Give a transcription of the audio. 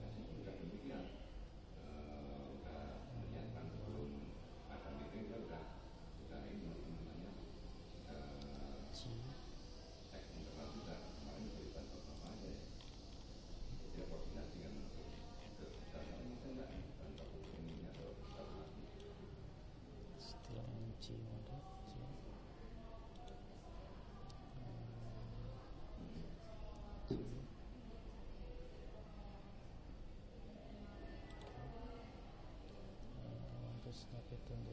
Sudah demikian, sudah menyiapkan sebelum ada meeting, kita sudah ini namanya cek internal juga. Kemarin berikan apa aja ya. Dia koordinasi dengan karena mungkin enggak tanpa ini atau lagi. Setelah MC ada terus ngapain